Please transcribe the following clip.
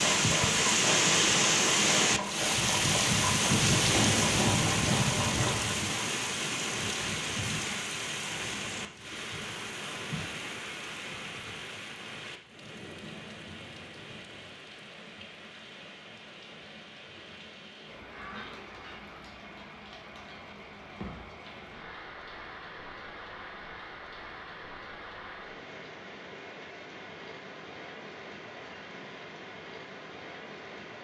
(no speech)